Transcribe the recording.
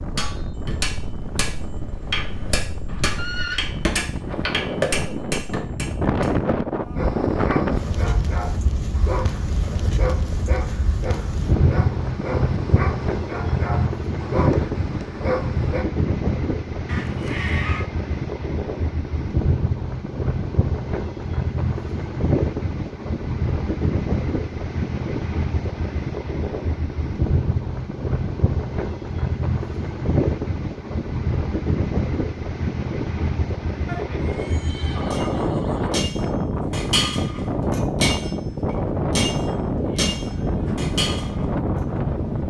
(no speech)